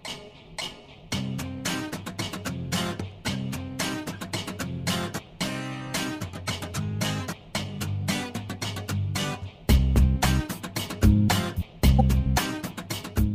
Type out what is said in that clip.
(no speech)